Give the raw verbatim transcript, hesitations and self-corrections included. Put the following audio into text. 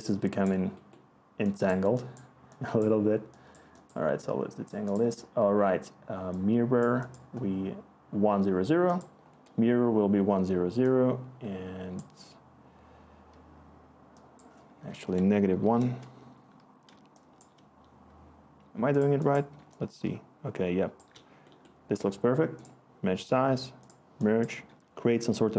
This is becoming entangled a little bit. All right, so let's detangle this. All right, uh, mirror, we one zero zero. Mirror will be one zero zero, and actually negative one. Am I doing it right? Let's see. Okay, yep. This looks perfect. Mesh size, merge, create some sort of